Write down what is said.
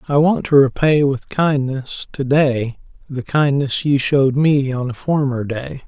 I want to repay with kindness today the kindness you showed me on a former day.